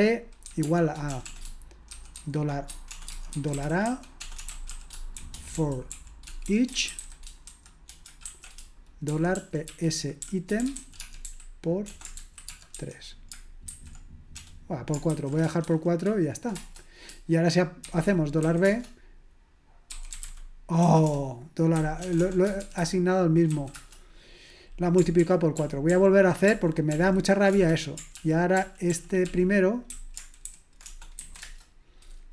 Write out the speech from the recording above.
B igual a $A for each $PS item por 3. Bueno, por 4. Voy a dejar por 4 y ya está. Y ahora si hacemos $B. Oh, $A. Lo he asignado al mismo. Lo ha multiplicado por 4. Voy a volver a hacer porque me da mucha rabia eso. Y ahora este primero